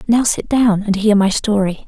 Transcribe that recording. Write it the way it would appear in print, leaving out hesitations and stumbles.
Now sit down and hear my story.